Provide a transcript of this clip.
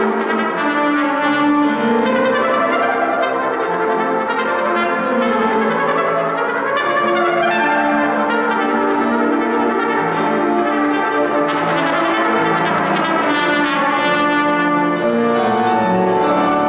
(no speech)